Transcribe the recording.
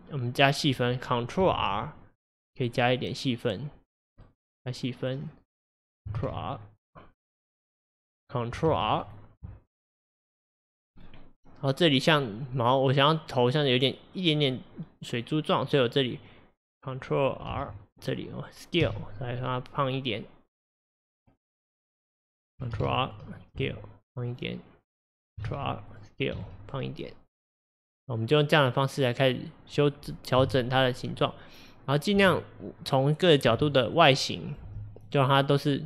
我们加细分 ，Ctrl R 可以加一点细分，加细分 ，Ctrl R，Ctrl R。然后这里像毛，我想要头像有一点点水珠状，所以我这里 Ctrl R 这里Scale 来让它胖一点 ，Ctrl R Scale 胖一点 ，Ctrl R Scale 胖一点。我们就用这样的方式来开始调整它的形状，然后尽量从各个角度的外形，就让它都是